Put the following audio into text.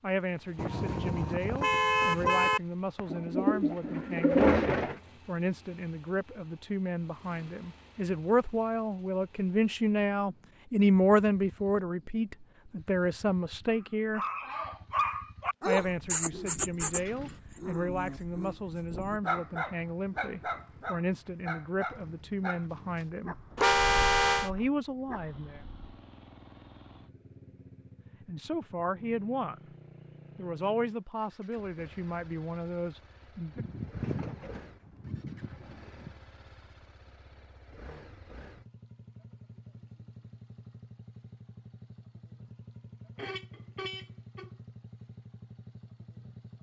I have answered you, said Jimmie Dale, and relaxing the muscles in his arms, let them hang loose for an instant in the grip of the two men behind them. "Is it worth while? Will it convince you now, any more than before, to repeat that there is some mistake here?" "I have answered you," said Jimmie Dale, and relaxing the muscles in his arms, let them hang limply for an instant in the grip of the two men behind him. Well, he was alive now, and so far he had won. There was always the possibility that you might be one of those